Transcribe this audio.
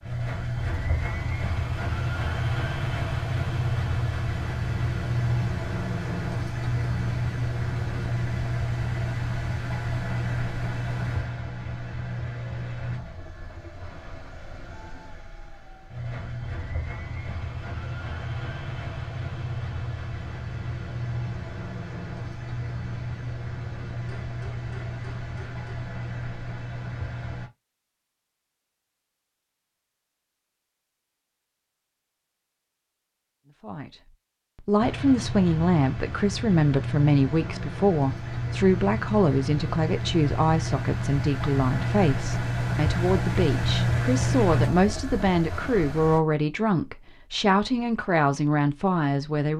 Fight. Light from the swinging lamp that Chris remembered from many weeks before threw black hollows into Claggett Chew's eye sockets and deeply lined face. And toward the beach, Chris saw that most of the bandit crew were already drunk, shouting and carousing round fires where they